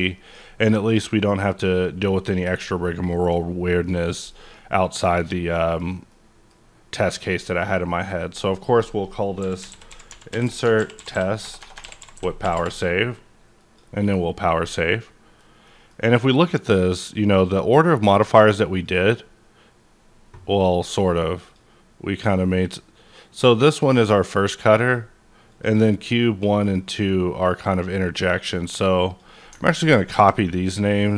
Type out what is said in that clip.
and at least we don't have to deal with any extra rigmarole weirdness outside the test case that I had in my head. So of course we'll call this insert test with power save, and then we'll power save. And if we look at this, you know, the order of modifiers that we did, well, sort of, we kind of made, so this one is our first cutter, and then cube 1 and 2 are kind of interjections. So I'm actually going to copy these names